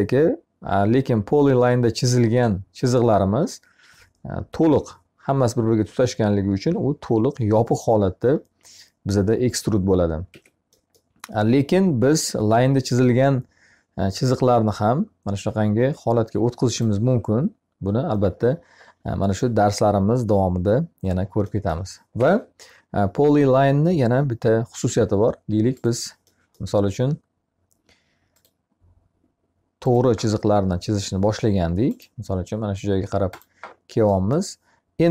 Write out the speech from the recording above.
lekin polyline'da chizilgan chiziqlarimiz to'liq hammasi bir-biriga tutashganligi uchun u to'liq yopiq holatda bizda extrude bo'ladi. Lekin biz line'da chizilgan chiziqlarni ham mana shunaqangi holatga o'tkazishimiz mumkin. Buni albatta mana shu darslarimiz davomida yana ko'rib ketamiz. Va polyline'ni yana bitta xususiyati bor. Deylik biz misol uchun to'g'ri chiziqlarni chizishni boshlagandik. Misol uchun mana shu joyga qarab kelyapmiz.